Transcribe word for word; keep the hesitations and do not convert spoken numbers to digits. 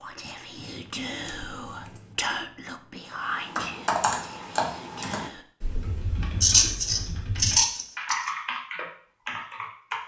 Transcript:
Whatever you do, don't look behind you. Whatever you do.